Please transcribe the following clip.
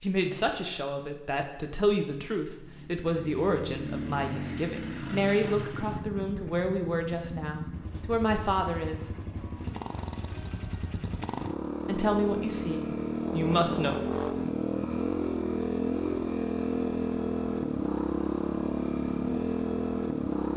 She made such a show of it that, to tell you the truth, it was the origin of my misgivings. Mary, look across the room to where we were just now, to where my father is, and tell me what you see. You must know.